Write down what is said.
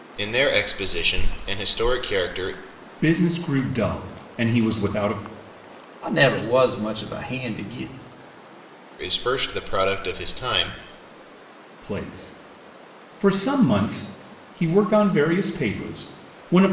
In their exposition, an historic character, business grew dull, and he was without a... I never was much of a hand to get. Is first the product of his time. Place. For some months, he worked on various papers.